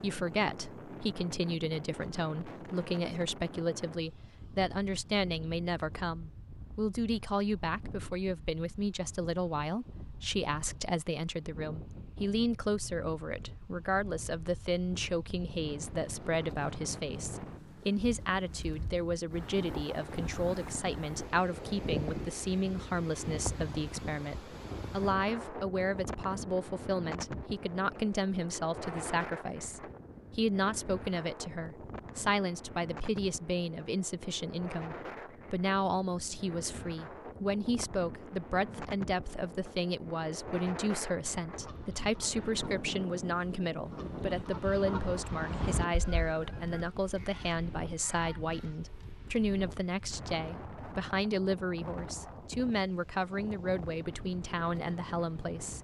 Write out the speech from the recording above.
You forget, he continued in a different tone, looking at her speculatively, that understanding may never come. Will duty call you back before you have been with me just a little while? She asked as they entered the room. He leaned closer over it, regardless of the thin, choking haze that spread about his face. In his attitude, there was a rigidity of controlled excitement out of keeping with the seeming harmlessness of the experiment. Alive, aware of its possible fulfillment, he could not condemn himself to the sacrifice. He had not spoken of it to her, silenced by the piteous bane of insufficient income. But now almost he was free. When he spoke, the breadth and depth of the thing it was would induce her assent. The typed superscription was non-committal, but at the Berlin postmark his eyes narrowed and the knuckles of the hand by his side whitened. Afternoon of the next day, behind a livery horse, 2 men were covering the roadway between town and the Helm place.